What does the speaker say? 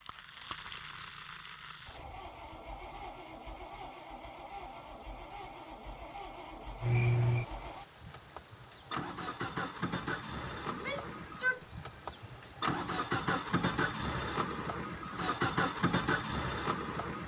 (no speech)